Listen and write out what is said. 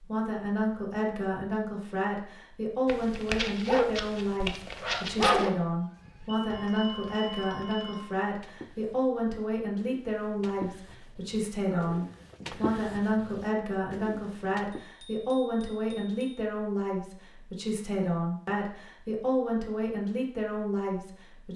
Mother and Uncle Edgar and Uncle Fred, they all went away and lived their own lives, but she stayed on. Mother and Uncle Edgar and Uncle Fred, they all went away and lived their own lives, but she stayed on. Mother and Uncle Edgar and Uncle Fred, they all went away and lived their own lives, but she stayed on. They all went away and lived their own lives,